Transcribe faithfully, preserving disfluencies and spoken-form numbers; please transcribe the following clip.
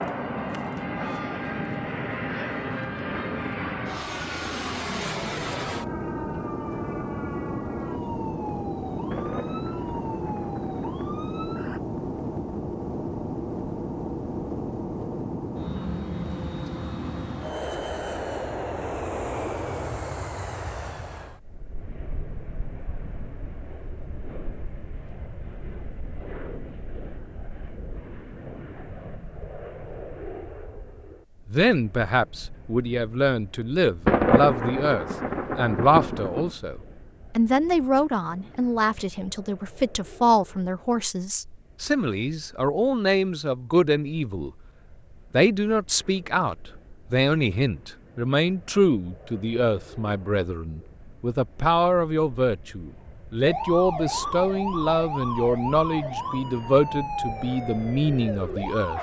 Then perhaps would ye have learned to live, love the earth, and laughter also. And then they rode on and laughed at him till they were fit to fall from their horses. Similes are all names of good and evil. They do not speak out, they only hint. Remain true to the earth, my brethren, with the power of your virtue. Let your bestowing love and your knowledge be devoted to be the meaning of the earth.